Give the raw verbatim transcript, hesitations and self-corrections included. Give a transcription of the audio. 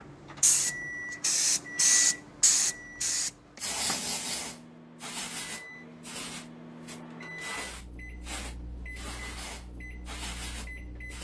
(no speech)